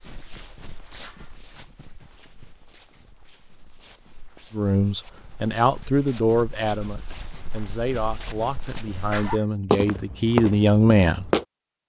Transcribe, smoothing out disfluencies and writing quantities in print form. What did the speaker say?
rooms and out through the door of adamant, and Zadok locked it behind them and gave the key to the young man.